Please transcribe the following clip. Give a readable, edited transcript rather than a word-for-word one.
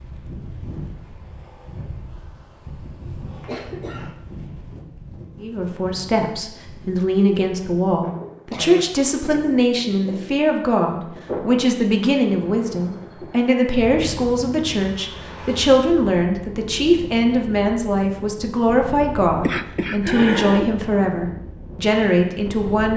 3 or 4 steps, and lean against the wall. The Church disciplined the nation in the fear of God, which is the beginning of wisdom. And in the parish schools of the Church, the children learned that the chief end of man's life was to glorify God and to enjoy Him forever, generate into one